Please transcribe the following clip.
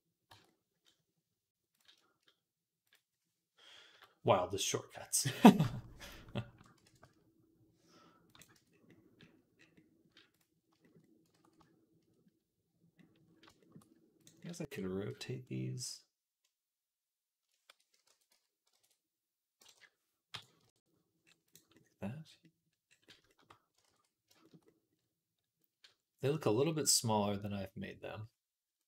Wildest shortcuts. I guess I could rotate these. Like that. They look a little bit smaller than I've made them.